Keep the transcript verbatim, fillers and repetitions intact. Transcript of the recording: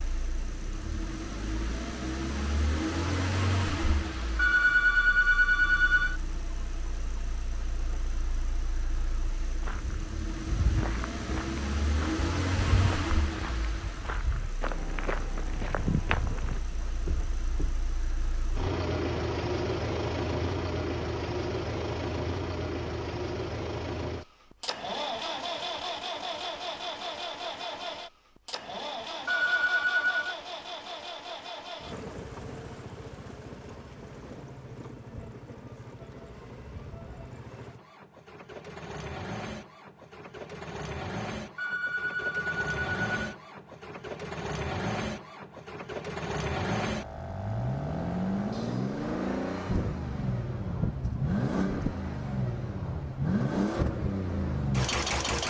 (no speech)